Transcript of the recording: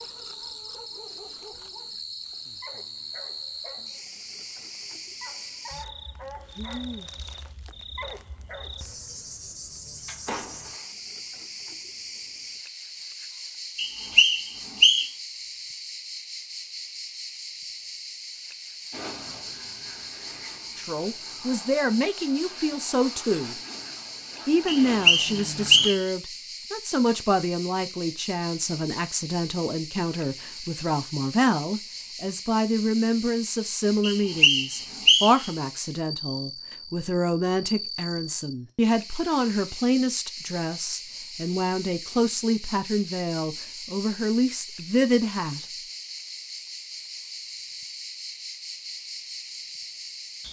Was there, making you feel so too. Even now she was disturbed, not so much by the unlikely chance of an accidental encounter with Ralph Marvell as by the remembrance of similar meetings, far from accidental, with the romantic Aronson. She had put on her plainest dress and wound a closely patterned veil over her least vivid hat.